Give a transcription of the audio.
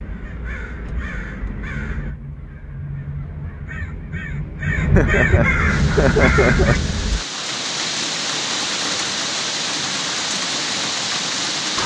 (no speech)